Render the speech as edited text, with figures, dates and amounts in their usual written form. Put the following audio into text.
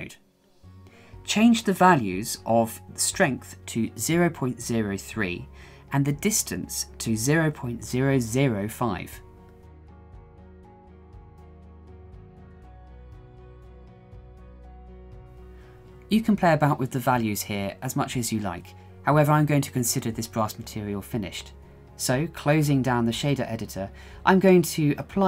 Change the values of strength to 0.03 and the distance to 0.005. You can play about with the values here as much as you like, however I'm going to consider this brass material finished. So, closing down the shader editor, I'm going to apply